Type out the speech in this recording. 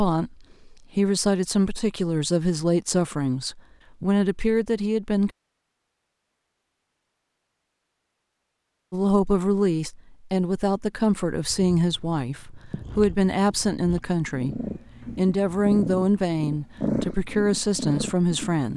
He recited some particulars of his late sufferings, when it appeared that he had been the hope of release, and without the comfort of seeing his wife, who had been absent in the country, endeavoring, though in vain, to procure assistance from his friends.